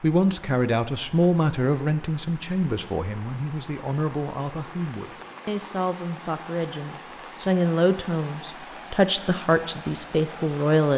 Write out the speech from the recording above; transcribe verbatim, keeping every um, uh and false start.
We once carried out a small matter of renting some chambers for him when he was the Honourable Arthur Holmwood. A salvum fac regem, sung in low tones, touched the hearts of these faithful royalists.